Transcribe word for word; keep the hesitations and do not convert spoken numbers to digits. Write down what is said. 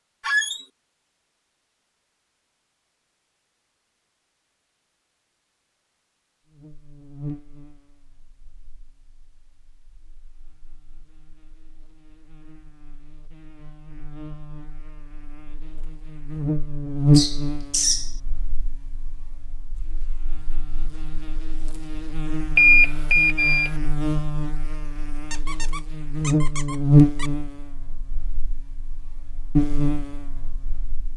(no speech)